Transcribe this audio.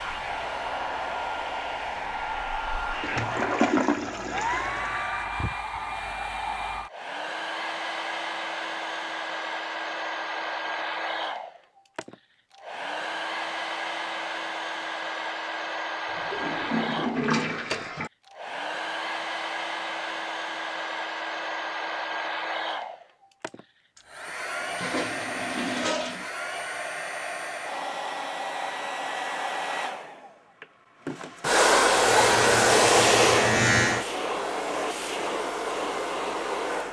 (no speech)